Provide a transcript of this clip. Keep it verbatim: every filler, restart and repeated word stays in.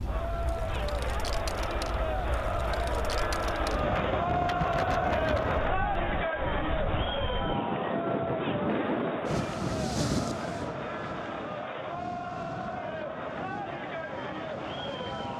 (no speech)